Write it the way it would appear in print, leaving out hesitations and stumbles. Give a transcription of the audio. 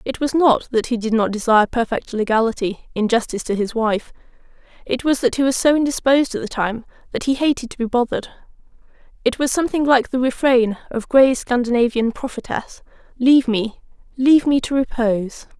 It was not that he did not desire perfect legality, in justice to his wife. It was that he was so indisposed at the time that he hated to be bothered. It was something like the refrain of Gray's Scandinavian prophetess, leave me to repose."